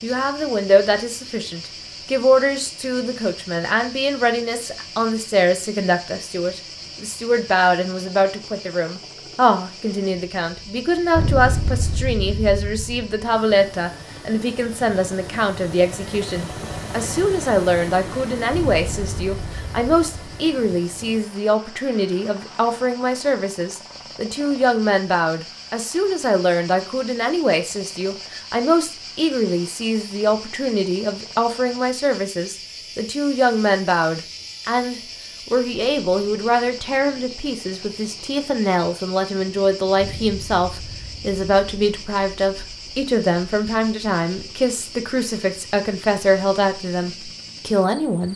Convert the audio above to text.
You have the window that is sufficient. Give orders to the coachman, and be in readiness on the stairs to conduct us, steward." The steward bowed and was about to quit the room. "Ah," continued the Count, "be good enough to ask Pastrini if he has received the tavoletta, and if he can send us an account of the execution. As soon as I learned I could in any way assist you, I most eagerly seized the opportunity of offering my services." The two young men bowed. "As soon as I learned I could in any way assist you, I most eagerly seized the opportunity of offering my services." The two young men bowed. "And were he able, he would rather tear him to pieces with his teeth and nails than let him enjoy the life he himself is about to be deprived of." Each of them, from time to time, kissed the crucifix a confessor held out to them. "Kill anyone,"